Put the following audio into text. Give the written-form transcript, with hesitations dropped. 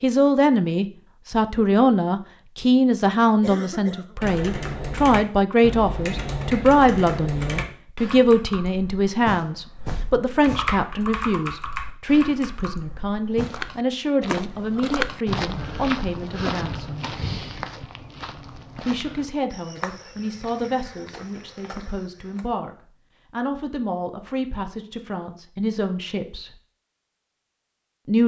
His old enemy, Satouriona, keen as a hound on the scent of prey, tried by great offers to bribe Laudonnière to give Outina into his hands, but the French captain refused, treated his prisoner kindly, and assured him of immediate freedom on payment of a ransom. He shook his head, however, when he saw the vessels in which they proposed to embark, and offered them all a free passage to France in his own ships.